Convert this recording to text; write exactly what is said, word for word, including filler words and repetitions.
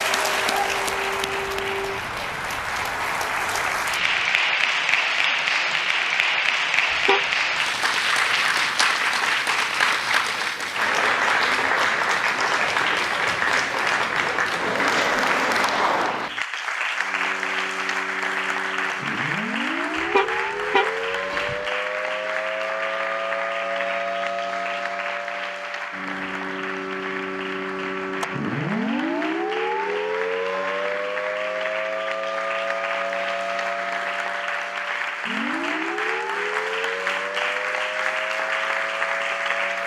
(no speech)